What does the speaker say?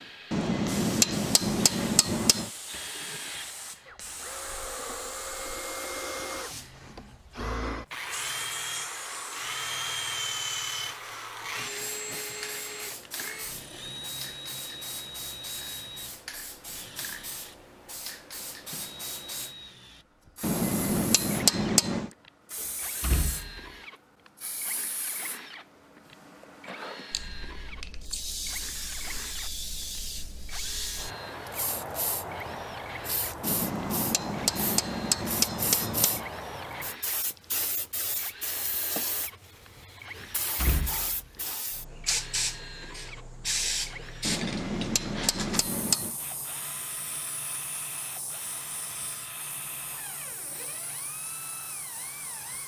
(no speech)